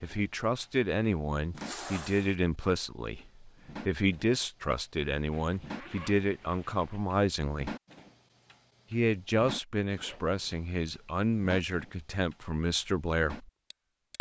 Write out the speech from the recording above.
If he trusted anyone, he did it implicitly. If he distrusted anyone, he did it uncompromisingly. He had just been expressing his unmeasured contempt for Mr. Blair.